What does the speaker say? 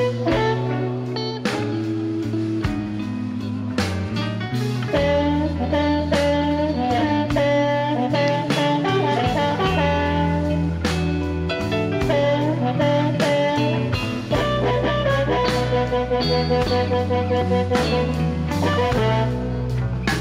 (no speech)